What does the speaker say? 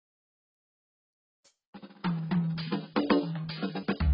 (no speech)